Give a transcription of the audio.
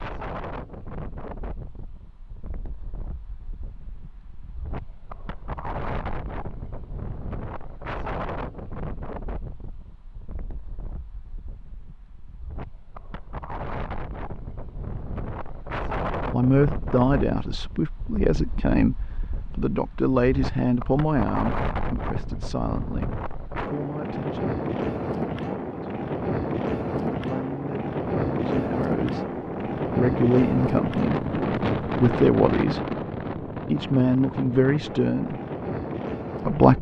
My mirth died out as swiftly as it came, for the doctor laid his hand upon my arm and pressed it silently, for my attention. And arrows, regularly in company, with their waddies, each man looking very stern. A black